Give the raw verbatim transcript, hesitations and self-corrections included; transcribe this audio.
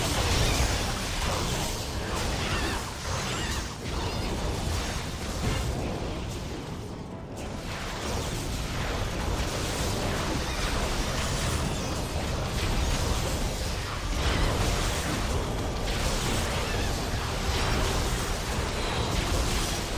(no speech)